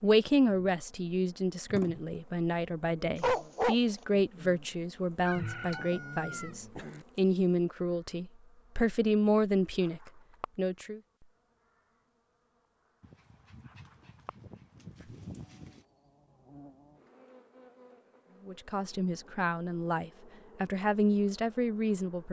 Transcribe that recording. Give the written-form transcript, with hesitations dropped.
Waking or rest he used indiscriminately, by night or by day. These great virtues were balanced by great vices. Inhuman cruelty, perfidy more than Punic, no truth. Which cost him his crown and life, after having used every reasonable